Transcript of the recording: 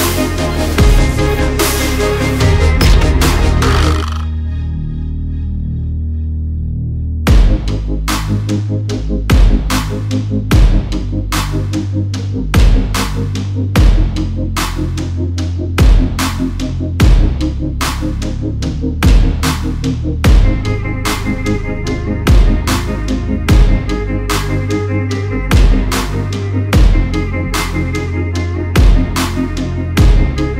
(no speech)